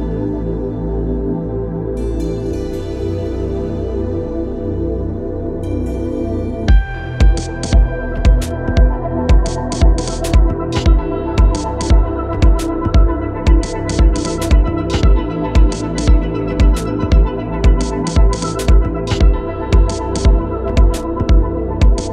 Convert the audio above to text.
(no speech)